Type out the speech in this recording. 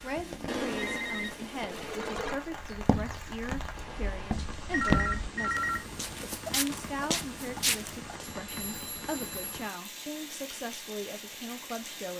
Red graze on the head, which is perfect for the correct ear carriage and barrel muzzle, and the style and characteristic expression of a good chow. Being successfully at the Kennel Club show